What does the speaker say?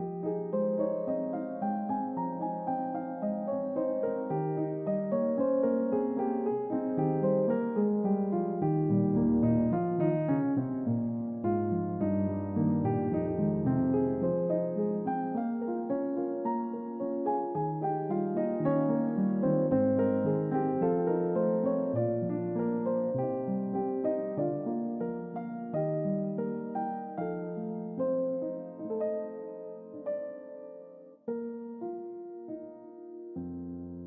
(no speech)